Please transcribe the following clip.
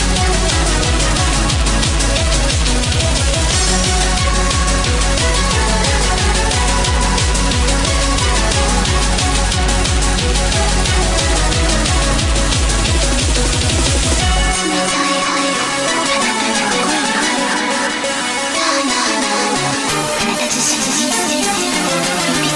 (no speech)